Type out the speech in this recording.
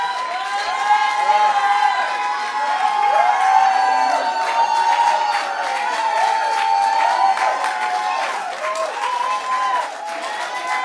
(no speech)